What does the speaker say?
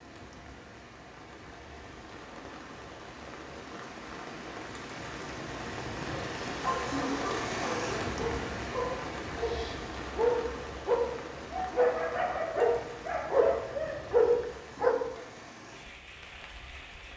(no speech)